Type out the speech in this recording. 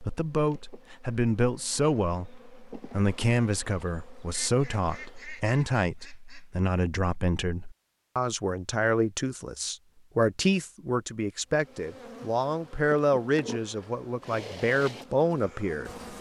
But the boat had been built so well, and the canvas cover was so taut and tight that not a drop entered. Jaws were entirely toothless. Where teeth were to be expected, long parallel ridges of what looked like bare bone appeared.